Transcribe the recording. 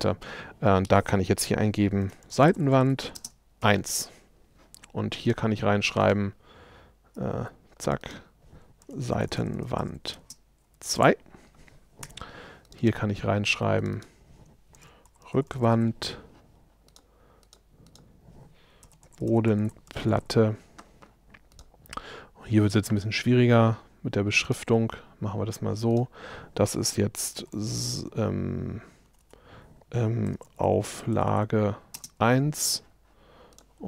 da kann ich jetzt hier eingeben Seitenwand 1. Und hier kann ich reinschreiben, zack, Seitenwand 2. Hier kann ich reinschreiben Rückwand, Bodenplatte. Hier wird es jetzt ein bisschen schwieriger mit der Beschriftung. Machen wir das mal so. Das ist jetzt Auflage 1